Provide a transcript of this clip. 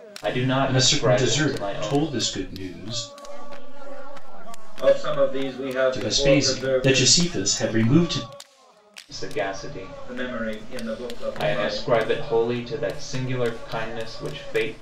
I do not. And a certain dessert told this good news. Of some of these we have to Vespasian that Josephus had removed him. Sagacity. The memory in the book of I ascribe it wholly to that singular kindness which fate